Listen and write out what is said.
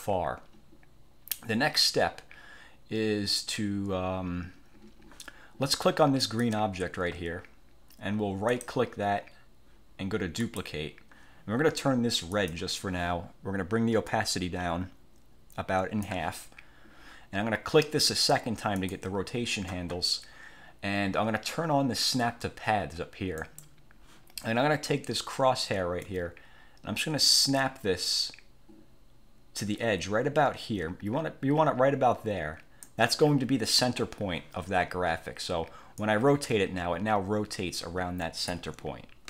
far. The next step is to, let's click on this green object right here, and we'll right click that and go to duplicate. And we're going to turn this red just for now. We're going to bring the opacity down about in half. And I'm going to click this a second time to get the rotation handles. And I'm going to turn on the snap to paths up here. And I'm going to take this crosshair right here. And I'm just going to snap this to the edge right about here. You want it right about there. That's going to be the center point of that graphic. So when I rotate it now rotates around that center point.